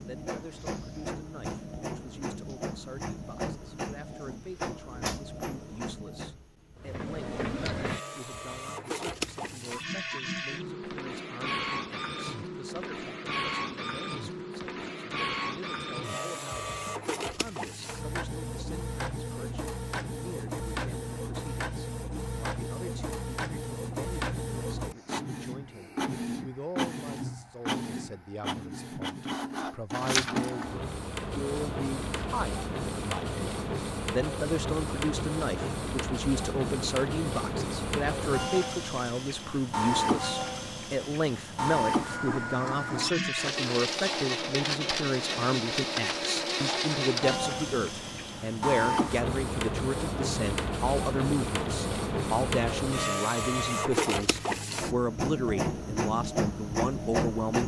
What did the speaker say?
that Nether Stone produced a knife which was used to open sardine boxes, but after a fatal trial this proved useless. At length, we had gone out in search of something more effective than was Appearance armed with this other technique was the manuscripts and we will tell all about it. On this, others lived the same his courage and near to the family proceedings, while the other two retreated abandoned the secrets who joined him. With all my soul, said the Amorous Pond, provided will be high. Then Featherstone produced a knife, which was used to open sardine boxes, but after a fateful trial, this proved useless. At length, Melek, who had gone off in search of something more effective, made his appearance armed with an axe, into the depths of the earth, and where, gathering for the terrific descent, all other movements, all dashings and writhings and twistings, were obliterated and lost in the one overwhelming